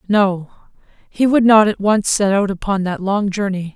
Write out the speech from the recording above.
No, he would not at once set out upon that long journey.